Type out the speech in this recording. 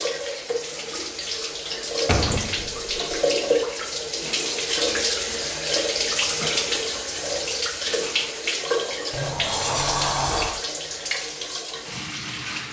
(no speech)